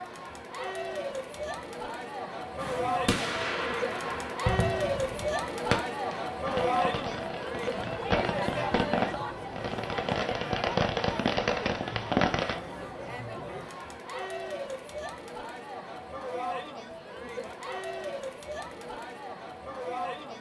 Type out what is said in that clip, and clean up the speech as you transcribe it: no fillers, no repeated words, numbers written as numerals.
(no speech)